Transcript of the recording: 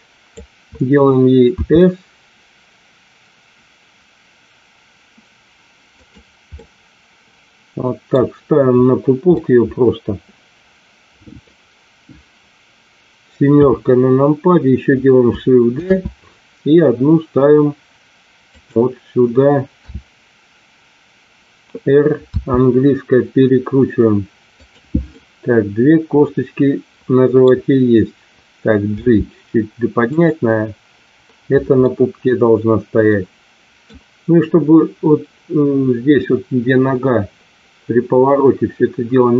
Делаем ей F. Вот так, ставим на пупок ее просто. Семерка на нампаде, еще делаем Shift D. И одну ставим вот сюда. R английское перекручиваем. Так, две косточки на животе есть. Так, G чуть-чуть приподнять, это на пупке должна стоять. Ну и чтобы вот здесь вот, где нога, при повороте все это дело